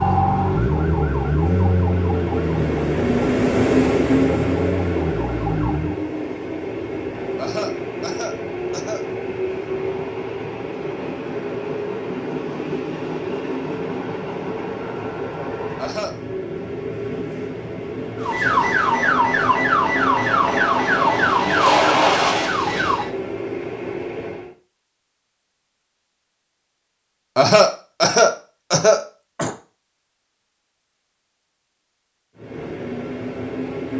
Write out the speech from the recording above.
(no speech)